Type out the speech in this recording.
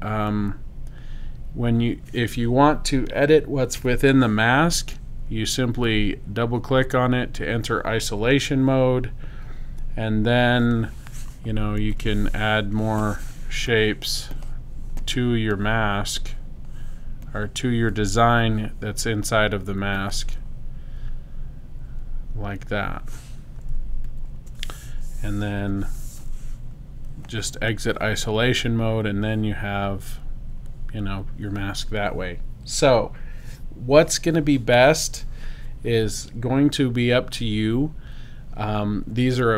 if you want to edit what's within the mask, you simply double click on it to enter isolation mode, and then you can add more shapes to your mask or to your design that's inside of the mask, like that. And then just exit isolation mode, and then you have your mask that way. So what's going to be best is going to be up to you. These are